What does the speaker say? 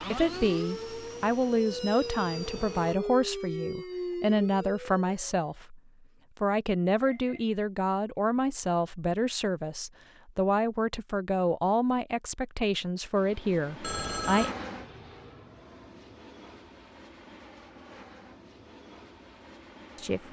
If it be, I will lose no time to provide a horse for you, and another for myself. For I can never do either God or myself better service, though I were to forego all my expectations for it here.